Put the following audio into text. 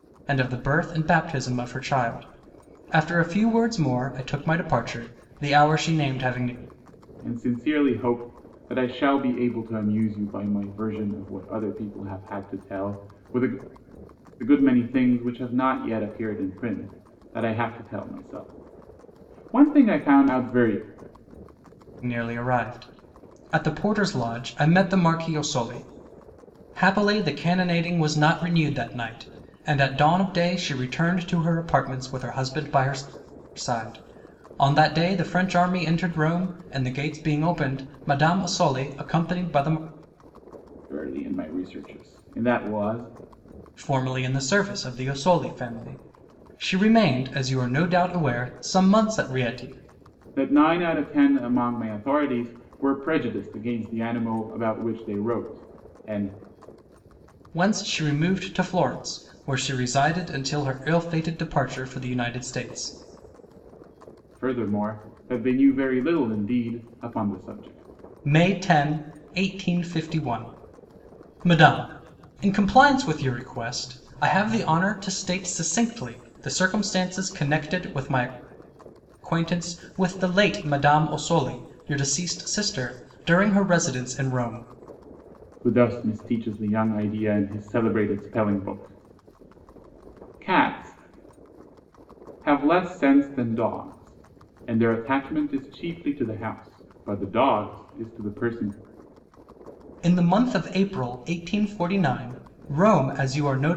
and of the birth and baptism of her child. After a few words more I took my departure, the hour she named having neared. And sincerely hope that I shall be able to amuse you by my version of what other people have had to tell, with a good many things which have not yet appeared in print, that I have to tell myself. One thing I found out very nearly arrived. At the porter's lodge I met the Marquis Ossoli. Happily the cannonading was not renewed that night, and at dawn of day she returned to her apartments with her husband by her side. On that day the French army entered Rome, and the gates being opened, Madame Ossoli, accompanied by the early in my researches, and that was formerly in the service of the Ossoli family. She remained, as you are no doubt aware, some months at Rieti. That 9 out of 10 among my authorities were prejudiced against the animal about which they wrote, and whence she removed to Florence, where she resided until her ill-fated departure for the United States. Furthermore, that they knew very little indeed upon the subject. May 10, 1851. Madame, in compliance with your request, I have the honor to state succinctly the circumstances connected with my acquaintance with the late Madame Ossoli, your deceased sister, during her residence in Rome. Who thus misteaches the young idea in his celebrated spelling book. Cats have less sense than dogs, and their attachment is chiefly to the house, but the dog's is to the person. In the month of April, 1849, Rome, as you are no